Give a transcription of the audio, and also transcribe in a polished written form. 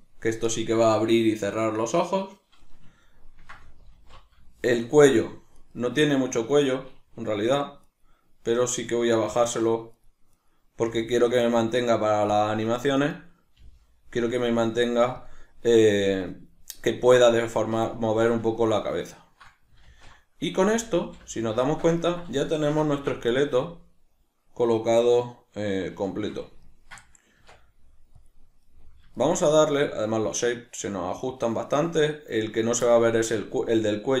que esto sí que va a abrir y cerrar los ojos. El cuello, no tiene mucho cuello en realidad, pero sí que voy a bajárselo porque quiero que me mantenga para las animaciones. Quiero que me mantenga, que pueda mover un poco la cabeza. Y con esto, si nos damos cuenta, ya tenemos nuestro esqueleto colocado completo. Vamos a darle, además los shapes se nos ajustan bastante. El que no se va a ver es el del cuello.